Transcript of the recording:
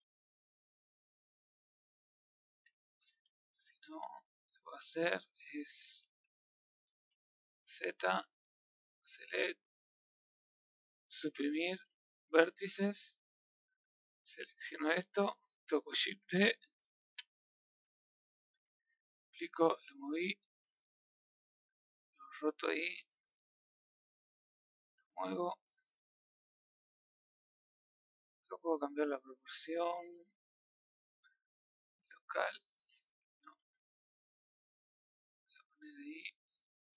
Si no, lo que voy a hacer es Z, select, suprimir vértices, selecciono esto, toco Shift D, aplico, lo moví, lo roto ahí, lo muevo. Acá puedo cambiar la proporción local, no, voy a poner ahí